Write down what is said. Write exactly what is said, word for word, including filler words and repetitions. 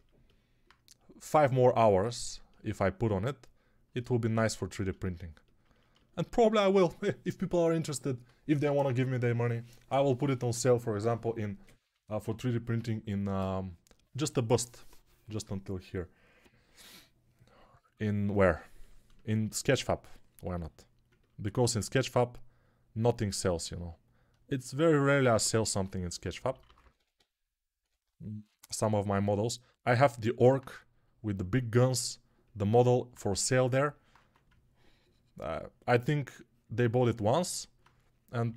five more hours, if I put on it, it will be nice for three D printing. And probably I will, if people are interested, if they want to give me their money, I will put it on sale, for example, in uh, for three D printing in um, just a bust, just until here. In where? In Sketchfab. Why not? Because in Sketchfab, nothing sells, you know. It's very rarely I sell something in Sketchfab. Some of my models. I have the orc with the big guns, the model for sale there. Uh, I think they bought it once, and